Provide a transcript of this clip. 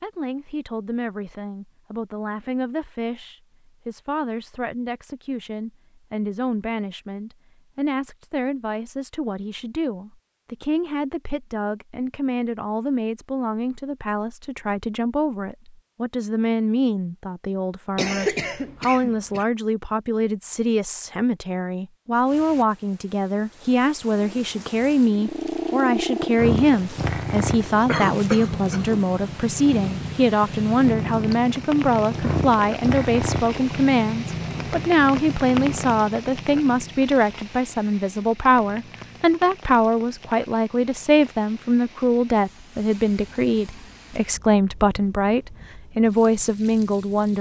At length he told them everything, about the laughing of the fish, his father's threatened execution, and his own banishment, and asked their advice as to what he should do. The king had the pit dug, and commanded all the maids belonging to the palace to try to jump over it. "What does the man mean," thought the old farmer, "calling this largely populated city a cemetery?" While we were walking together, he asked whether he should carry me or I should carry him, as he thought that would be a pleasanter mode of proceeding. He had often wondered how the magic umbrella could fly and obey spoken commands, but now he plainly saw that the thing must be directed by some invisible power, and that power was quite likely to save them from the cruel death that had been decreed. Exclaimed Button-Bright, in a voice of mingled wonder